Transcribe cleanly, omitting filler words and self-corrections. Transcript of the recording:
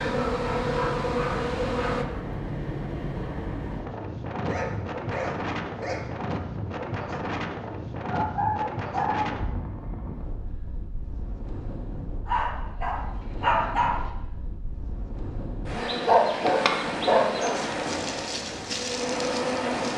(no speech)